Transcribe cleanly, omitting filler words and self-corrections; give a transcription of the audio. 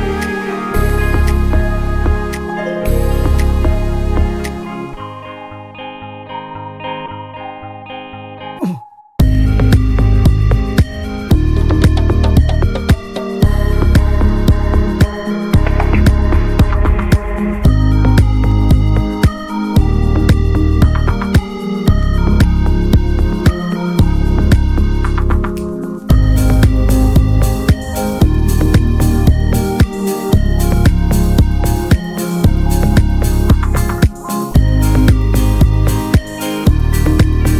(no speech)